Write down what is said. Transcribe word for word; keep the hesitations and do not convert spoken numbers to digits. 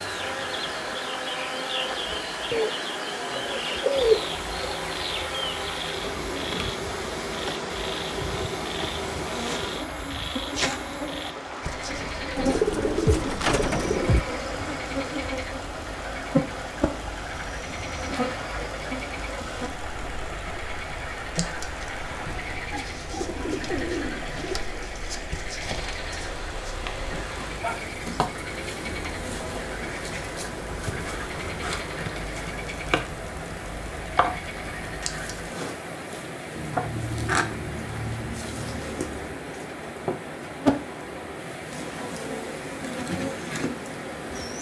(no speech)